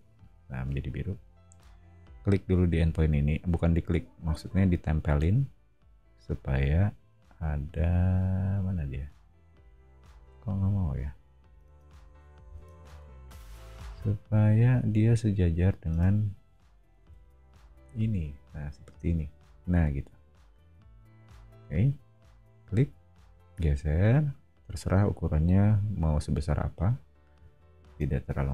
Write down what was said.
Nah, menjadi biru. Klik dulu di endpoint ini, bukan diklik, maksudnya ditempelin supaya ada, mana dia? Kok nggak mau ya? Supaya dia sejajar dengan ini. Nah, seperti ini. Nah, gitu. Oke. Klik, geser, terserah ukurannya mau sebesar apa. Tidak terlalu